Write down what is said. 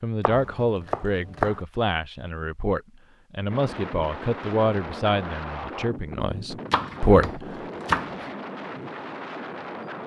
From the dark hull of the brig broke a flash and a report, and a musket ball cut the water beside them with a chirping noise. Port.